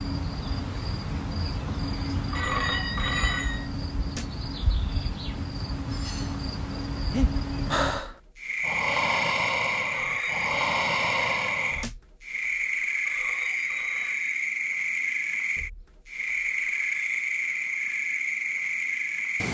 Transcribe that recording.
(no speech)